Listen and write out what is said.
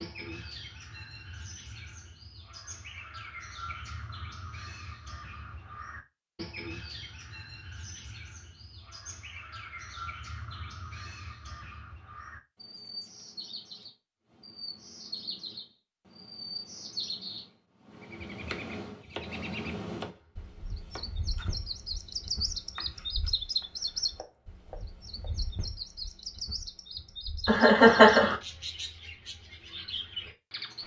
(no speech)